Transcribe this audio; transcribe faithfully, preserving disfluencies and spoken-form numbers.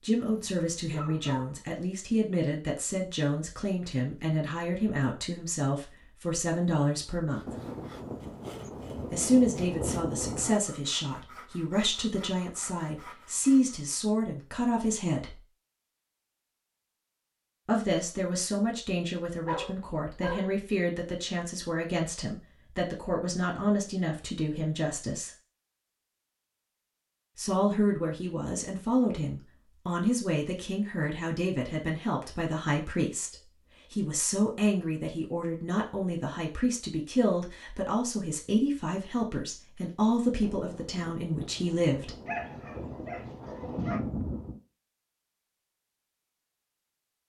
Jim owed service to Henry Jones. At least he admitted that said Jones claimed him and had hired him out to himself for seven dollars per month. As soon as David saw the success of his shot, he rushed to the giant's side, seized his sword, and cut off his head. Of this, there was so much danger with the Richmond court that Henry feared that the chances were against him, that the court was not honest enough to do him justice. Saul heard where he was and followed him. On his way, the king heard how David had been helped by the high priest. He was so angry that he ordered not only the high priest to be killed, but also his eighty-five helpers and all the people of the town in which he lived.